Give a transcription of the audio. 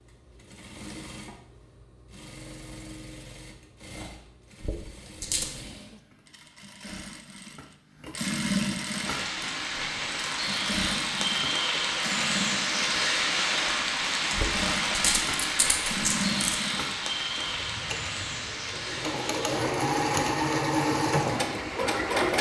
(no speech)